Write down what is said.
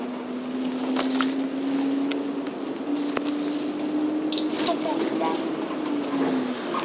(no speech)